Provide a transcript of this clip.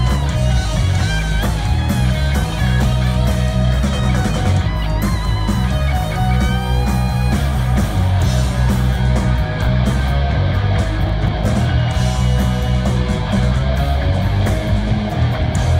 (no speech)